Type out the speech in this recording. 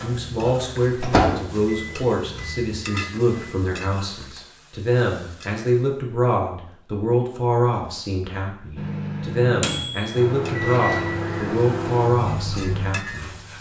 In small square fields of rose quartz the citizens looked from their houses. To them, as they looked abroad, the world far off seemed happy. To them, as they looked abroad, the world far off seemed happy.